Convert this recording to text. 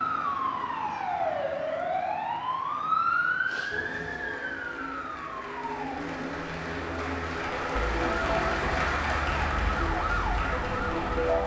(no speech)